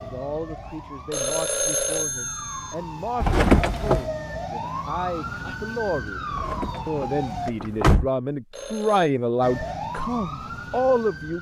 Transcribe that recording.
All the creatures they marched before him, and marched home with high glory, for then beating his drum and crying aloud, "Come, all of you,